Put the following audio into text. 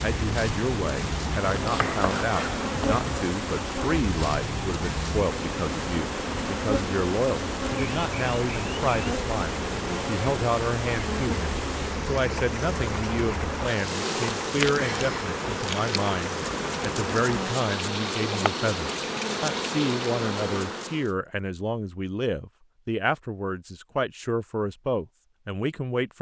Had you had your way, had I not found out, not 2, but 3 lives would have been spoiled because of you, because of your loyalty. She did not now even try to smile. She held out her hand to him. So I said nothing to you of the plan which came clear and definite into my mind at the very time when you gave me the feathers. Not see one another here and as long as we live. The afterwards is quite sure for us both, and we can wait for